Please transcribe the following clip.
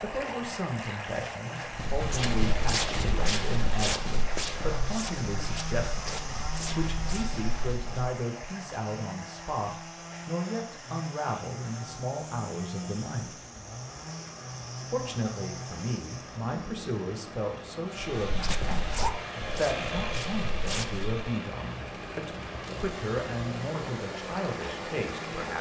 There were some confessions, ordinarily accidental and inadequate, but hauntingly suggestive, which Lucy could neither piece out on the spot, nor yet unravel in the small hours of the night. Fortunately for me, my pursuers felt so sure of my capture that not one of them grew a bead on me, but a quicker and more to the childish taste, perhaps.